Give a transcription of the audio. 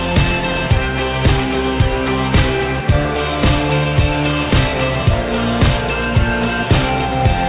(no speech)